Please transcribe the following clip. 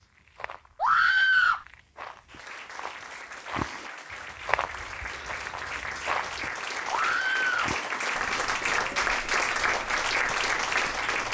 (no speech)